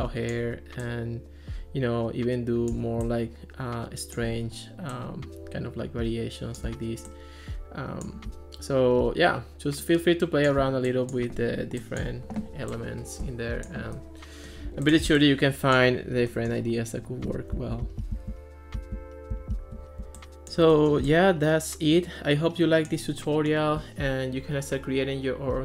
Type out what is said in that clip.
hair, and even do more like strange kind of like variations like this. So yeah, just feel free to play around a little with the different elements in there, and I'm pretty sure that you can find different ideas that could work well. So yeah, that's it. I hope you like this tutorial and you can start creating your own